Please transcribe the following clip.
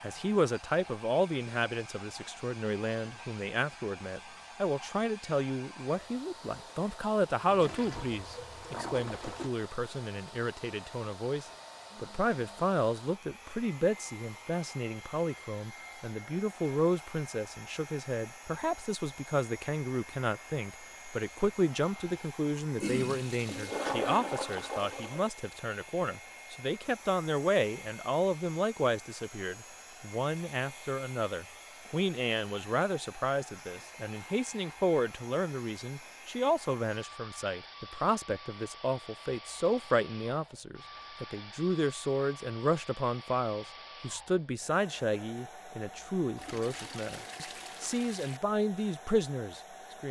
As he was a type of all the inhabitants of this extraordinary land whom they afterward met, I will try to tell you what he looked like. Don't call it a hollow tube, please, exclaimed the peculiar person in an irritated tone of voice. But Private Files looked at pretty Betsy and fascinating Polychrome and the beautiful Rose Princess and shook his head. Perhaps this was because the kangaroo cannot think, but it quickly jumped to the conclusion that they were in danger. The officers thought he must have turned a corner, so they kept on their way, and all of them likewise disappeared, one after another. Queen Anne was rather surprised at this, and in hastening forward to learn the reason, she also vanished from sight. The prospect of this awful fate so frightened the officers that they drew their swords and rushed upon Files, who stood beside Shaggy in a truly ferocious manner. "Seize and bind these prisoners!"